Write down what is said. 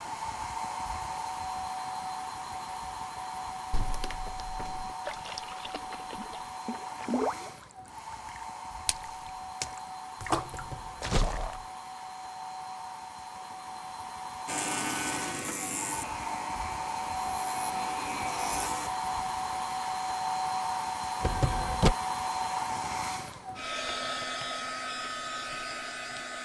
(no speech)